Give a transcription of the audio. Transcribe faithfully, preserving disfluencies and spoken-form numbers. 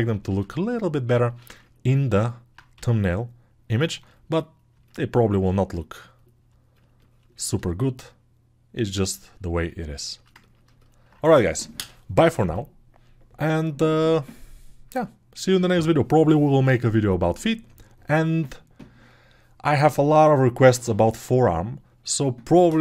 them to look a little bit better in the thumbnail image, but they probably will not look super good. It's just the way it is. Alright guys, bye for now, and uh, yeah, see you in the next video. Probably we will make a video about feet, and I have a lot of requests about forearm, so probably